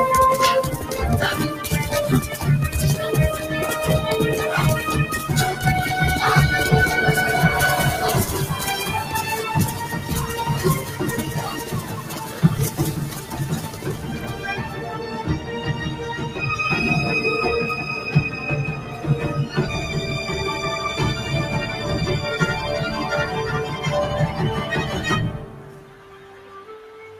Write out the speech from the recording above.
(no speech)